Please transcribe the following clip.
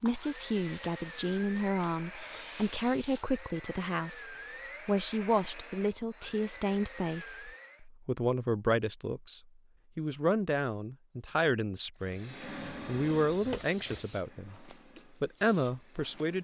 Mrs. Hume gathered Jean in her arms and carried her quickly to the house, where she washed the little tear-stained face. With one of her brightest looks. He was run down and tired in the spring, and we were a little anxious about him. But Emma persuaded